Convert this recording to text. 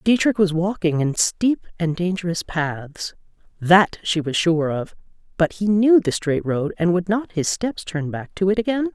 Dietrich was walking in steep and dangerous paths. That she was sure of, but he knew the straight road and would not his steps turn back to it again?